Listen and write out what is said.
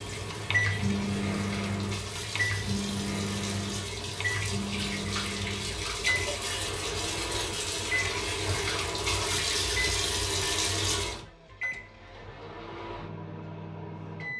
(no speech)